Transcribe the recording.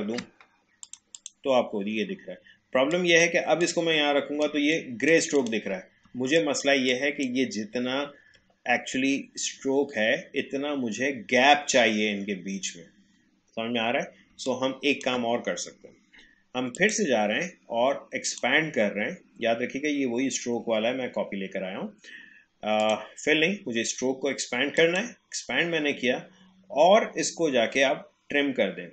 दूं तो आपको ये दिख रहा है। प्रॉब्लम ये है कि अब इसको मैं यहाँ रखूंगा तो ये ग्रे स्ट्रोक दिख रहा है। मुझे मसला ये है कि ये जितना एक्चुअली स्ट्रोक है इतना मुझे गैप चाहिए इनके बीच में, समझ में आ रहा है। सो हम एक काम और कर सकते हैं, हम फिर से जा रहे हैं और एक्सपैंड कर रहे हैं। याद रखिएगा ये वही स्ट्रोक वाला है, मैं कॉपी लेकर आया हूँ। फिल नहीं, मुझे स्ट्रोक को एक्सपैंड करना है। एक्सपैंड मैंने किया और इसको जाके आप ट्रिम कर दें।